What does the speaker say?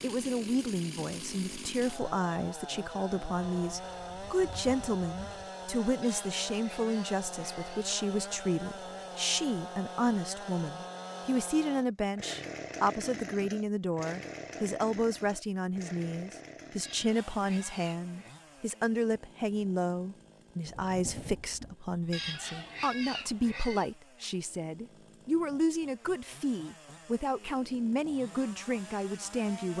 It was in a wheedling voice and with tearful eyes that she called upon these good gentlemen to witness the shameful injustice with which she was treated. She, an honest woman. He was seated on a bench opposite the grating in the door, his elbows resting on his knees, his chin upon his hand, his underlip hanging low, and his eyes fixed upon vacancy. "Ought not to be polite," she said. "You are losing a good fee. Without counting many a good drink, I would stand you